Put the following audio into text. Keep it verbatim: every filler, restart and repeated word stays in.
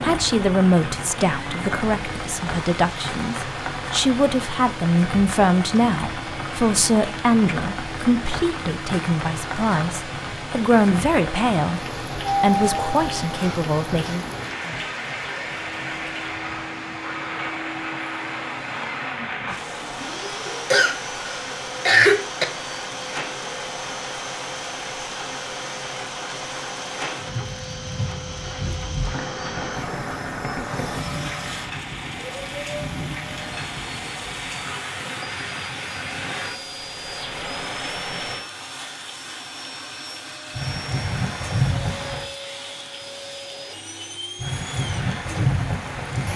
Had she the remotest doubt of the correctness of her deductions, she would have had them confirmed now, for Sir Andrew, completely taken by surprise, had grown very pale, and was quite incapable of making